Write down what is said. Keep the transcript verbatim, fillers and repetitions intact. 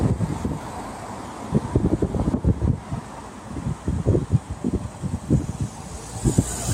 (no speech)